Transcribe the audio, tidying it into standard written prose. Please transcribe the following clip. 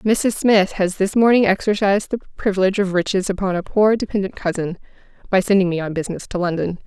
Mrs. Smith has this morning exercised the privilege of riches upon a poor dependent cousin by sending me on business to London.